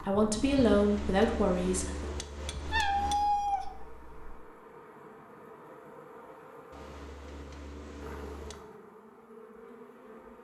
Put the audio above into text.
I want to be alone without worries.